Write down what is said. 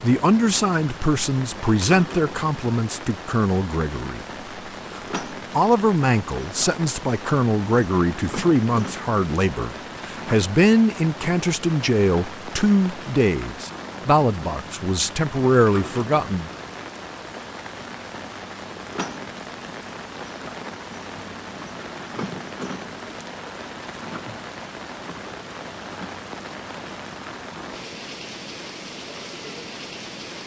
The undersigned persons present their compliments to Colonel Gregory. Oliver Mankell, sentenced by Colonel Gregory to 3 months' hard labor, has been in Canterstone Jail 2 days. Ballot box was temporarily forgotten.